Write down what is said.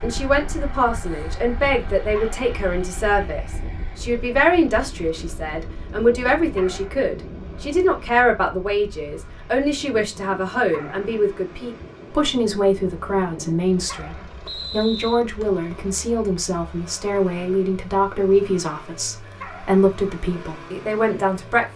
and she went to the parsonage and begged that they would take her into service. She would be very industrious, she said, and would do everything she could. She did not care about the wages, only she wished to have a home and be with good people. Pushing his way through the crowd to Main Street, young George Willard concealed himself in the stairway leading to Dr. Reevy's office and looked at the people. They went down to breakfast